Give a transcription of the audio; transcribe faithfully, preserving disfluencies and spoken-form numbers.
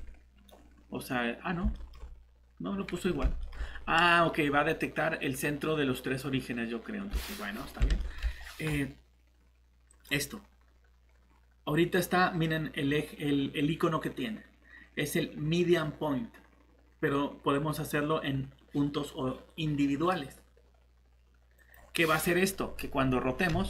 O sea, ah, no. No, lo puso igual. Ah, ok, va a detectar el centro de los tres orígenes, yo creo. Entonces, bueno, está bien. Eh, esto. Ahorita está, miren, el, el, el icono que tiene. Es el median point. Pero podemos hacerlo en puntos individuales. ¿Qué va a hacer esto? Que cuando rotemos,